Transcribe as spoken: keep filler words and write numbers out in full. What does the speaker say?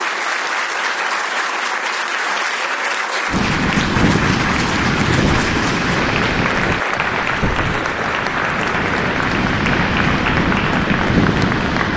(no speech)